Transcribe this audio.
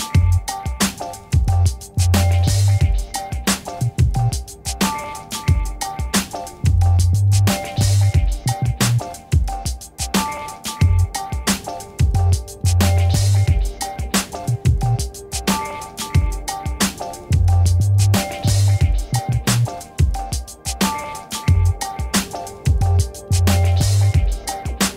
(no speech)